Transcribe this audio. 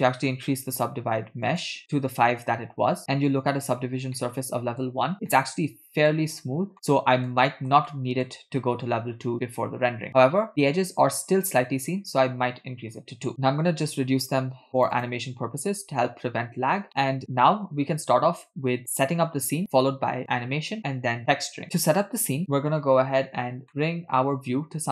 to actually increase the subdivide mesh to the 5 that it was, and you look at a subdivision surface of level 1, it's actually fairly smooth, so I might not need it to go to level 2 before the rendering. However, the edges are still slightly seen, so I might increase it to 2. Now I'm going to just reduce them for animation purposes to help prevent lag, and now we can start off with setting up the scene followed by animation and then texturing. To set up the scene, we're going to go ahead and bring our view to some